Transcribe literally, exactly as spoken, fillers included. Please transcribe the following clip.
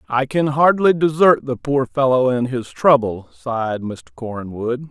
"I can hardly desert the poor fellow in his trouble," sighed Mister Cornwood.